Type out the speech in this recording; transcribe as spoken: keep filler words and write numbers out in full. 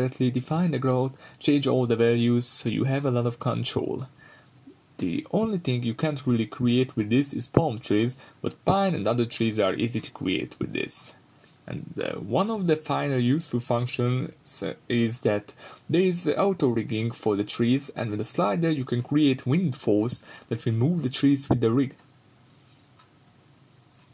define the growth, change all the values, so you have a lot of control. The only thing you can't really create with this is palm trees, but pine and other trees are easy to create with this. And uh, one of the final useful functions uh, is that there is auto rigging for the trees, and with a slider you can create wind force that will move the trees with the rig.